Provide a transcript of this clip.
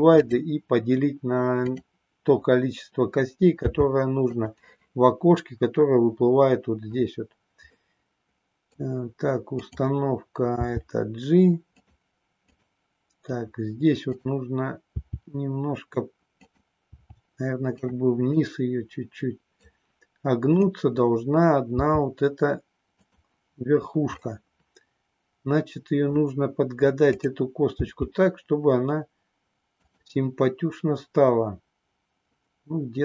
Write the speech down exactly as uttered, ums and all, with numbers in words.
слайды и поделить на то количество костей, которое нужно в окошке, которое выплывает вот здесь вот. Так, установка это G. Так, здесь вот нужно немножко, наверное, как бы вниз ее чуть-чуть огнуться должна одна вот эта верхушка. Значит, ее нужно подгадать, эту косточку, так, чтобы она симпатично стала. Ну, где